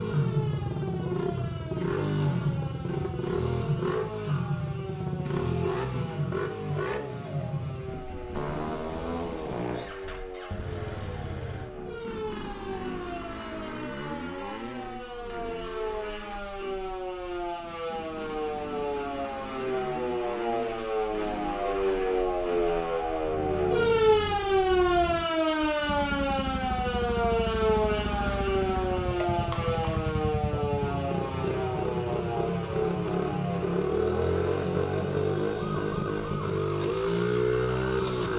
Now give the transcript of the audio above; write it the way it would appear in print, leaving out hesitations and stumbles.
(no speech)